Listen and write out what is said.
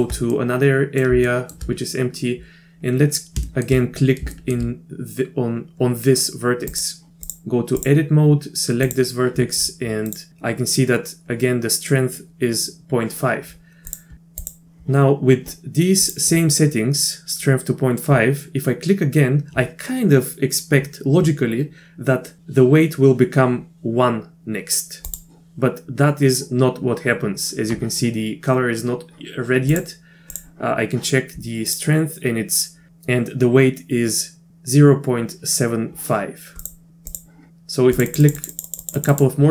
to another area which is empty, and let's again click on this vertex. Go to edit mode, select this vertex, and I can see that again the strength is 0.5. Now with these same settings, strength to 0.5, if I click again, I kind of expect logically that the weight will become 1 next. But that is not what happens. As you can see, the color is not red yet. I can check the strength and the weight is 0.75. So if I click a couple of more